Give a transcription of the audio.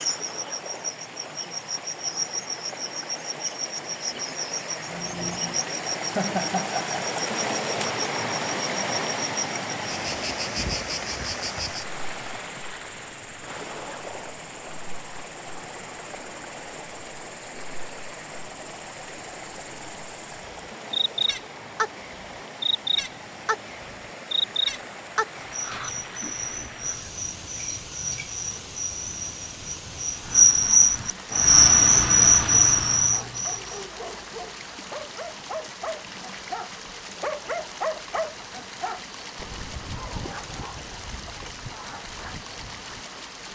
(no speech)